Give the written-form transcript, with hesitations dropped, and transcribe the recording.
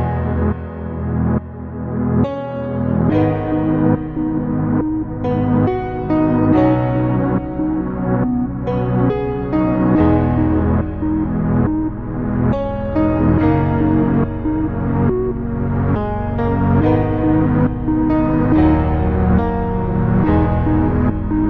(no speech)